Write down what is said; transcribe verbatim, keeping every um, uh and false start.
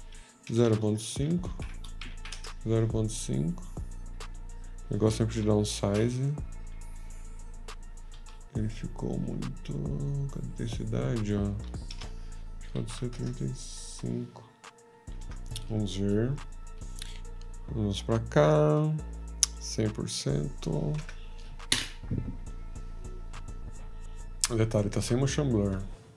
zero ponto cinco, zero ponto cinco, negócio sempre de downsize, ele ficou muito, com a intensidade, ó, acho que pode ser trinta e cinco, vamos ver, vamos para cá, cem por cento, detalhe, tá sem motion blur.